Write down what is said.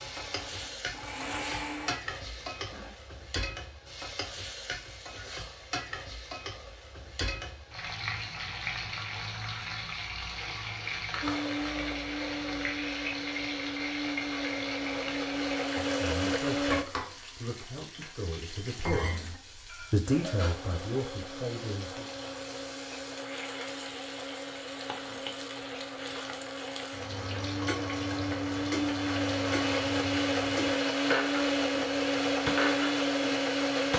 Look how difficult it is to appear. The detail by the awful fading.